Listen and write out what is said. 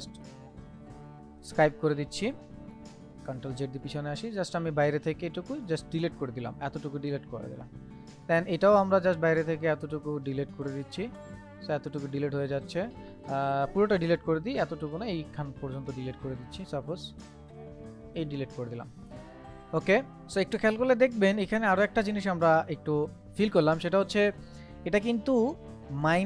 Skype করে দিচ্ছি, control Z দিয়ে পিছনে আসি, জাস্ট আমি বাইরে থেকে এটুকু জাস্ট ডিলিট করে দিলাম, এতটুকু ডিলিট করে দিলাম। দেন এটাও আমরা জাস্ট বাইরে থেকে এতটুকু ডিলিট করে দিচ্ছি, সো এতটুকু ডিলিট হয়ে যাচ্ছে, পুরোটা ডিলিট করে দিই, এতটুকু না এইখান পর্যন্ত ডিলিট করে দিচ্ছি, সাপোজ এই ডিলিট করে দিলাম। ওকে, সো একটু খেয়াল করলে দেখবেন এখানে আরও একটা জিনিস আমরা একটু ফিল করলাম, সেটা হচ্ছে এটা কিন্তু